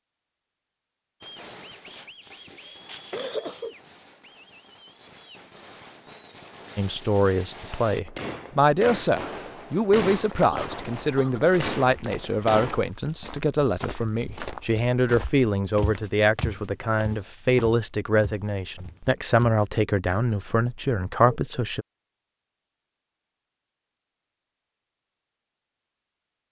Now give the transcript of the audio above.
Same story as the play. My dear sir, you will be surprised, considering the very slight nature of our acquaintance, to get a letter from me. She handed her feelings over to the actors with a kind of fatalistic resignation. Next summer I'll take her down, new furniture and carpets, so she'll